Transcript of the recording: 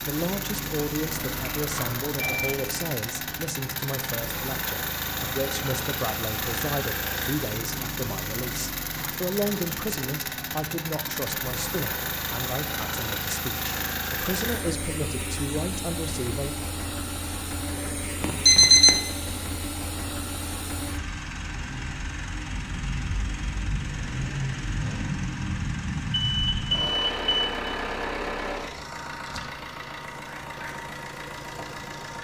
The largest audience that ever assembled at the Hall of Science listened to my first lecture, of which Mr. Bradley presided 2 days after my release. After a long imprisonment, I did not trust my stomach, and I had to make a speech. The prisoner is permitted to write and receive a...